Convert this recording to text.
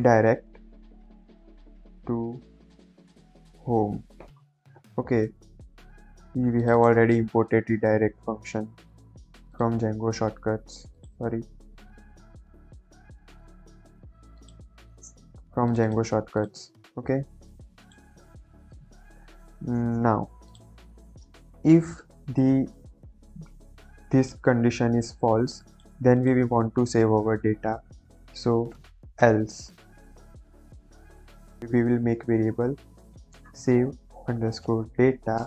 direct to home. Okay, we have already imported redirect function from Django shortcuts. Okay, now if this condition is false, then we want to save our data. So else we will make variable save underscore data